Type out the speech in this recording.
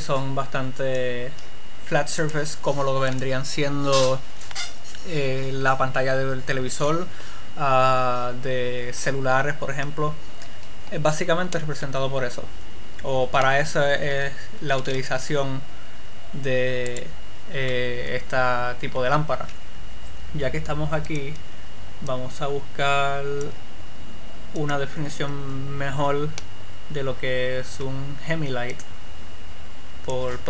son bastante flat surface, como lo que vendrían siendo la pantalla del televisor, de celulares, por ejemplo. Es básicamente representado por eso, o para eso es la utilización de este tipo de lámpara. Ya que estamos aquí, vamos a buscar una definición mejor de lo que es un Hemilight por